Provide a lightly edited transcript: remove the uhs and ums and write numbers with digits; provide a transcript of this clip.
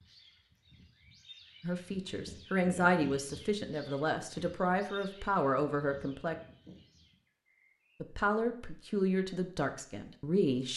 Her features, her anxiety was sufficient, nevertheless, to deprive her of power over her complexion. The pallor peculiar to the dark-skinned.